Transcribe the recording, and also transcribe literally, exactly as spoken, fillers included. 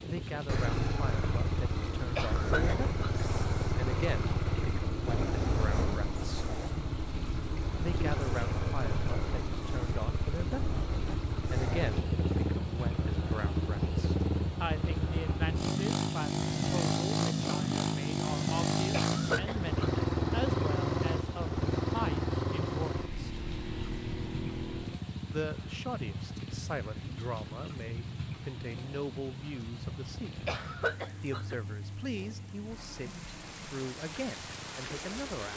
They gather around the fire while Eddie turns on the light. And again they while Eddie growls. They gather around the fire while Eddie turns on for their benefit. And again they become wet as brown rats. I think the advantages by the proposal which I have made are obvious and many, as well as of the highest importance. The shoddiest silent drama may contain noble views of the sea. If the observer is pleased, he will sit through again and take another act.